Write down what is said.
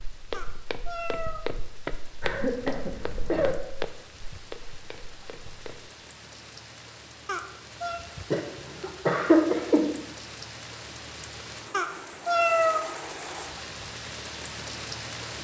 (no speech)